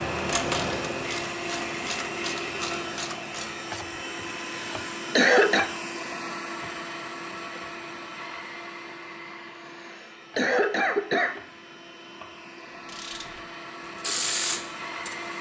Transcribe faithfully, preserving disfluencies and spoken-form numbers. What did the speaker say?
(no speech)